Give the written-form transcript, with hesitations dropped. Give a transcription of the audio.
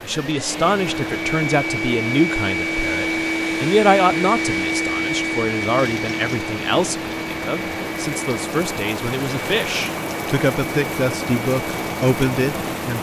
I shall be astonished if it turns out to be a new kind of parrot, and yet I ought not to be astonished, for it has already been everything else I could think of, since those first days when it was a fish. Took up a thick, dusty book, opened it, and